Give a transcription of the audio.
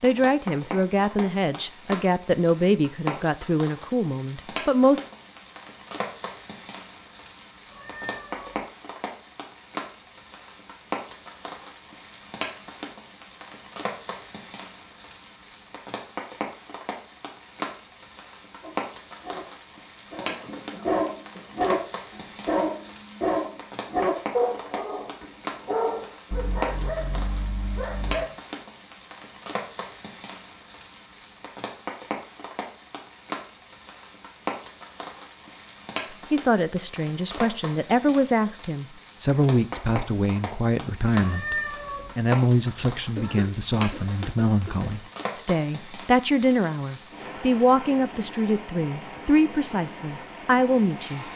They dragged him through a gap in the hedge, a gap that no baby could have got through in a cool moment. But most he thought it the strangest question that ever was asked him. Several weeks passed away in quiet retirement, and Emily's affliction began to soften into melancholy. Stay. That's your dinner hour. Be walking up the street at 3. 3 precisely. I will meet you.